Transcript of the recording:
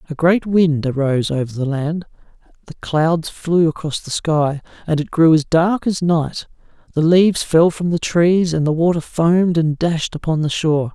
A great wind arose over the land. The clouds flew across the sky, and it grew as dark as night. The leaves fell from the trees, and the water foamed and dashed upon the shore.